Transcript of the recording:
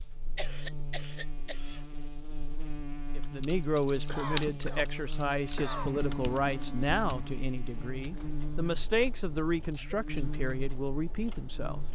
If the Negro is permitted to exercise his political rights now to any degree, the mistakes of the Reconstruction period will repeat themselves.